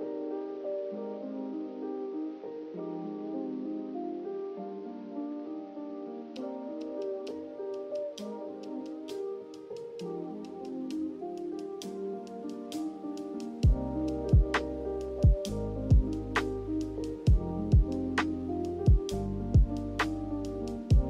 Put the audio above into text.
(no speech)